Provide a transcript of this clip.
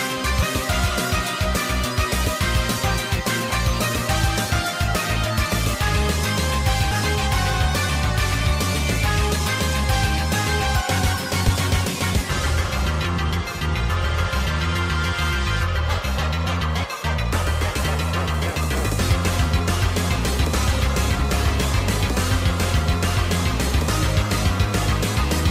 (no speech)